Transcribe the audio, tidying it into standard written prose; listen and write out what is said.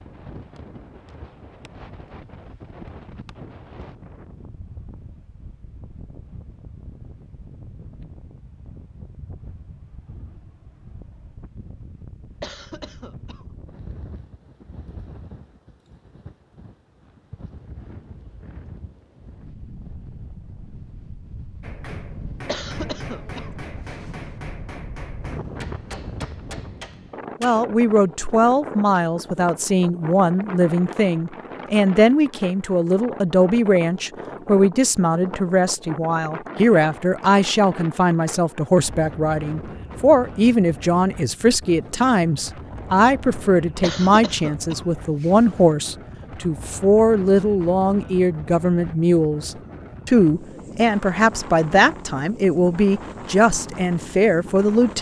Well, we rode 12 miles without seeing one living thing, and then we came to a little adobe ranch where we dismounted to rest a while. Hereafter, I shall confine myself to horseback riding, for even if John is frisky at times, I prefer to take my chances with the one horse to 4 little long-eared government mules. 2, and perhaps by that time it will be just and fair for the lieutenant